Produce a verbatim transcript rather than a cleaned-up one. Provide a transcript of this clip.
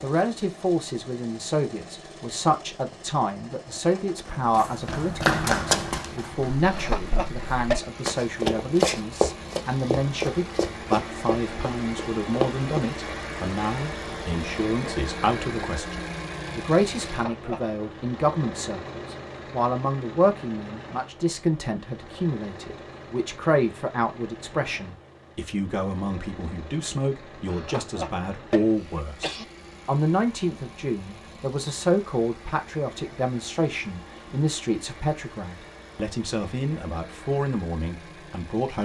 The relative forces within the Soviets were such at the time that the Soviets' power as a political party would fall naturally into the hands of the social revolutionists and the Mensheviks. But five pounds would have more than done it, and now insurance is out of the question. The greatest panic prevailed in government circles, while among the working men much discontent had accumulated, which craved for outward expression. If you go among people who do smoke, you're just as bad or worse. On the nineteenth of June, there was a so-called patriotic demonstration in the streets of Petrograd. Let himself in about four in the morning and brought home